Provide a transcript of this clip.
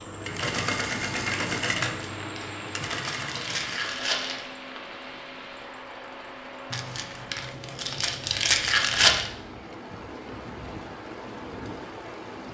(no speech)